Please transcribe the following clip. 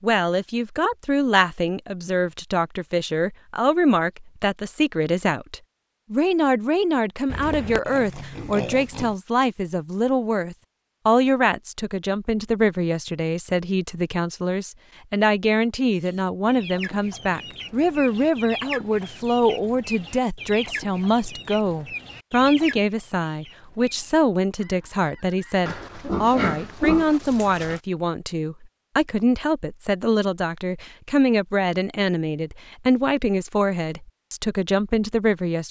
"Well, if you've got through laughing," observed Dr. Fisher, "I'll remark that the secret is out." "Reynard, Reynard, come out of your earth, or Drakestail's life is of little worth." "All your rats took a jump into the river yesterday," said he to the councillors, "and I guarantee that not one of them comes back." "River, river, outward flow, or to death Drakestail must go." Phronsie gave a sigh, which so went to Dick's heart that he said, "All right, bring on some water if you want to." "I couldn't help it," said the little doctor, coming up red and animated, and wiping his forehead. "Took a jump into the river yesterday."